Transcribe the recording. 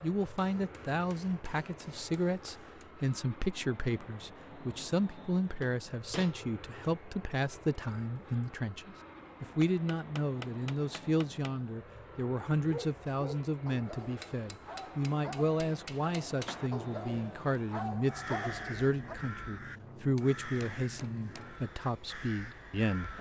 You will find 1,000 packets of cigarettes and some picture papers which some people in Paris have sent you to help to pass the time in the trenches. If we did not know that in those fields yonder there were hundreds of thousands of men to be fed, we might well ask why such things were being carted in the midst of this deserted country through which we are hastening at top speed. The end.